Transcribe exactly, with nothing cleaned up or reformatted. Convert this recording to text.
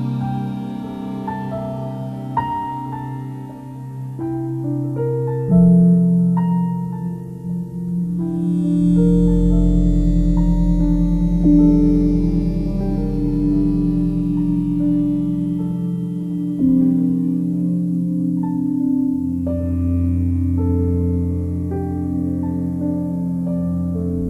(no speech)